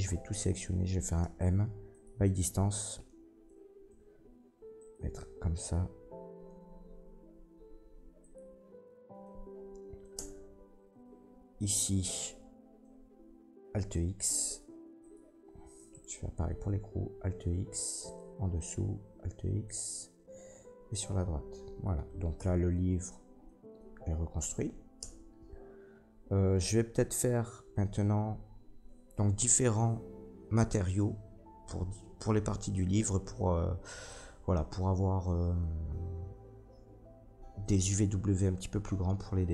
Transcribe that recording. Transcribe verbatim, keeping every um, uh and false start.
Je vais tout sélectionner, je vais faire un M, by distance, mettre comme ça. Ici, Alt X, je fais pareil pour l'écrou, Alt X, en dessous, Alt X, et sur la droite. Voilà, donc là le livre est reconstruit. Euh, je vais peut-être faire maintenant donc différents matériaux pour, pour les parties du livre, pour, euh, voilà, pour avoir euh, des U V W un petit peu plus grands pour les